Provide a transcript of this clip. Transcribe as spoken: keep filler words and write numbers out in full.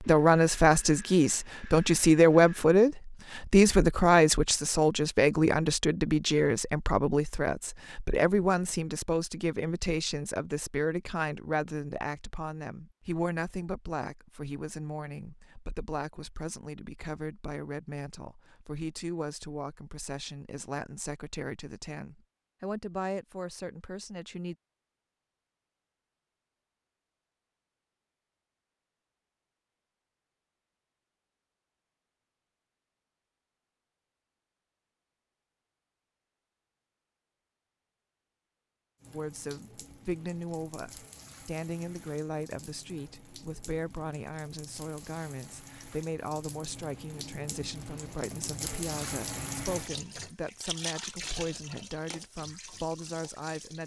They'll run as fast as geese. Don't you see they're web-footed? These were the cries which the soldiers vaguely understood to be jeers and probably threats, but every one seemed disposed to give imitations of this spirited kind rather than to act upon them. He wore nothing but black, for he was in mourning, but the black was presently to be covered by a red mantle, for he too was to walk in procession as Latin secretary to the Ten. I went to buy it for a certain personage who needs words of Vigna Nuova, standing in the grey light of the street, with bare brawny arms and soiled garments. They made all the more striking the transition from the brightness of the piazza, spoken that some magical poison had darted from Baldassar's eyes and that